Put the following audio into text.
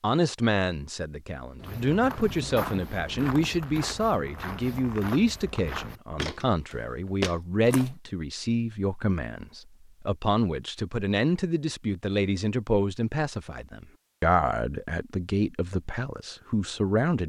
"Honest man," said the calender, "do not put yourself in a passion. We should be sorry to give you the least occasion. On the contrary, we are ready to receive your commands." Upon which, to put an end to the dispute, the ladies interposed and pacified them. Guard at the gate of the palace, who surrounded